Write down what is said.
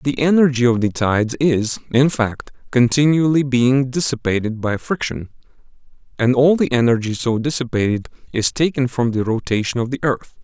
The energy of the tides is, in fact, continually being dissipated by friction, and all the energy so dissipated is taken from the rotation of the Earth.